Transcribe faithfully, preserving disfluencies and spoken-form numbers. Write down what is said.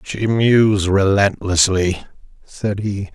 "She mews relentlessly," said he.